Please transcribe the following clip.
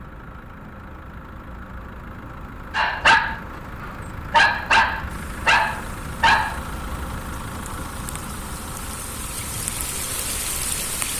(no speech)